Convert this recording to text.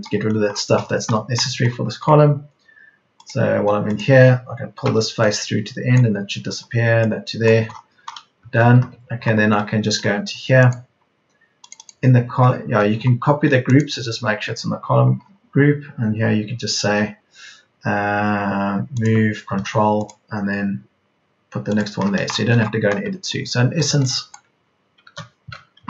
get rid of that stuff that's not necessary for this column. So while I'm in here, I can pull this face through to the end and that should disappear, and that to there. Done. Okay, then I can just go into here. In the column, you can copy the group, so just make sure it's in the column group, and here you can just say move, control, and then put the next one there. So you don't have to go and edit too. So in essence,